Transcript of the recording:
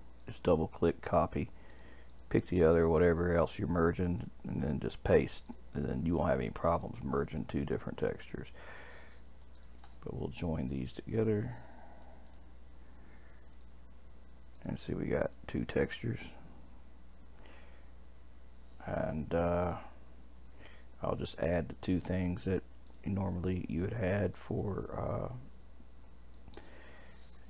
just double click copy, pick the other whatever else you're merging, and then just paste, and then you won't have any problems merging two different textures. But we'll join these together and see we got two textures. And I'll just add the two things that normally you would add for